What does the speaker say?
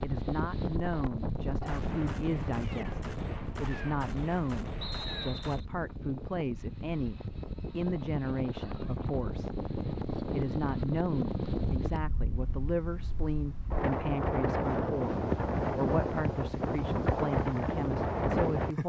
It is not known just how food is digested. It is not known just what part food plays, if any, in the generation of horse. It is not known exactly what the liver, spleen, and pancreas are for, or what part their secretions play in the chemistry. And so if you